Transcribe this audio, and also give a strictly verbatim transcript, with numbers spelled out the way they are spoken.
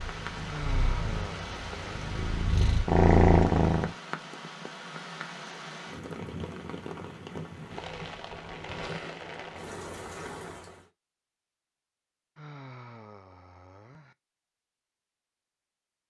(no speech)